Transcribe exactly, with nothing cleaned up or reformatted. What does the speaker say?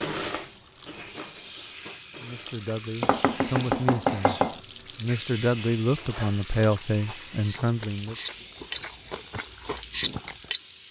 Mister Dudley, come with me, sir. Mister Dudley looked upon the pale face and trembling lips.